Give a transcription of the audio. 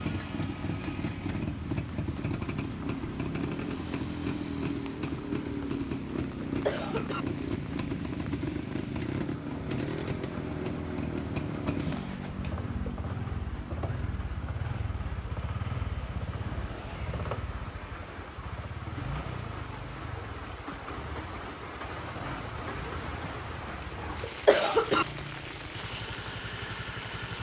(no speech)